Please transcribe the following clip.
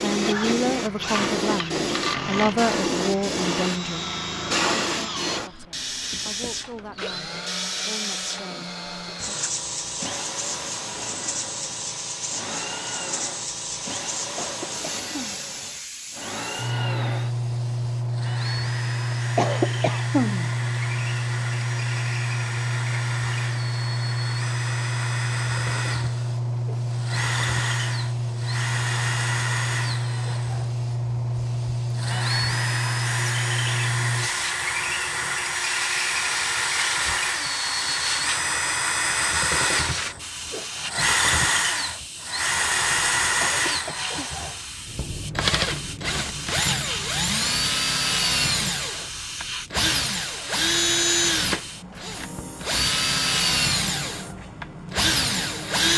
I am the ruler of a conquered land, a lover of war and danger. I walked all that night, all next day.